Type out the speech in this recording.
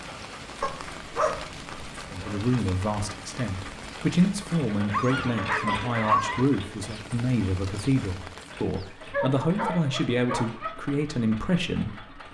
over the room of vast extent, which in its form and great length and high-arched roof was like the nave of a cathedral, for, and the hope that I should be able to create an impression,